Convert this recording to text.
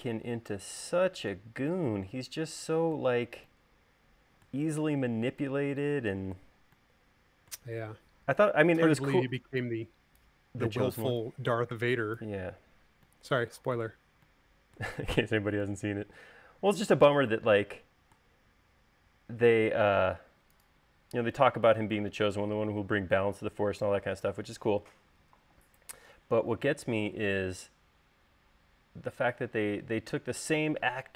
Anakin into such a goon. He's just so, like, easily manipulated, and yeah. I mean, it was cool. He became the willful Darth Vader. Yeah. Sorry, spoiler. In case anybody hasn't seen it. Well, it's just a bummer that, like, they, you know, they talk about him being the chosen one, the one who will bring balance to the Force and all that kind of stuff, which is cool. But what gets me is the fact that they took the same actor